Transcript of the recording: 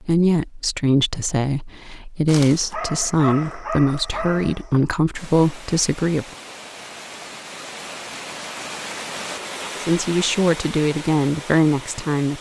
And yet, strange to say, it is, to some, the most hurried, uncomfortable, disagreeable. Since he was sure to do it again the very next time